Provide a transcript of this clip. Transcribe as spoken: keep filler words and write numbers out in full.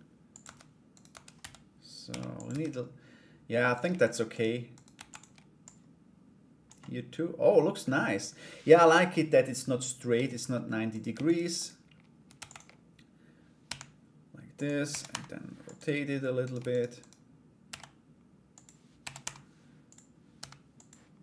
So we need to, yeah, I think that's okay. Here too. Oh, looks nice. Yeah, I like it that it's not straight, it's not ninety degrees. Like this, and then rotate it a little bit.